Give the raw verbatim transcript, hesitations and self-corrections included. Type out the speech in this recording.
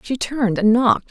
She turned and knocked.